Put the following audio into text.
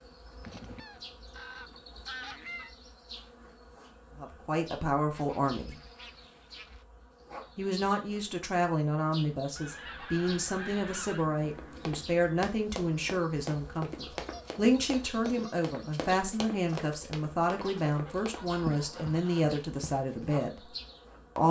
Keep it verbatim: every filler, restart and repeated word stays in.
Uh, quite a powerful army. He was not used to traveling on omnibuses, being something of a sybarite who spared nothing to ensure his own comfort. Ling Chu turned him over, unfastened the handcuffs, and methodically bound first one wrist and then the other to the side of the bed.